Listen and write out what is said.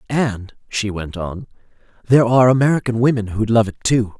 "And," she went on, "there are American women who'd love it too.